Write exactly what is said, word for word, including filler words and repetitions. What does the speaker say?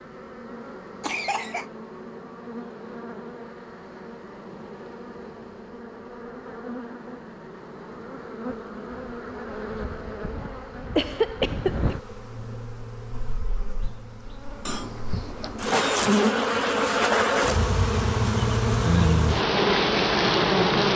Mm.